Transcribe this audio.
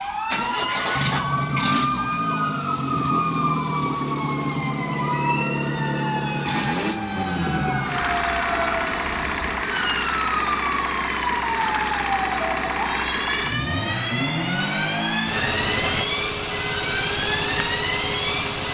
(no speech)